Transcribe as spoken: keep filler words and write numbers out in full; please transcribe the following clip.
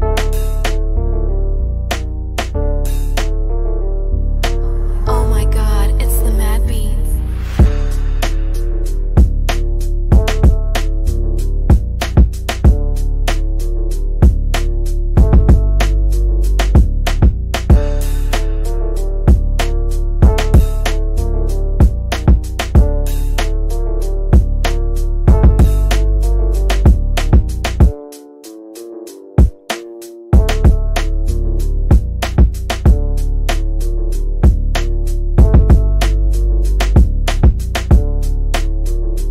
(no speech)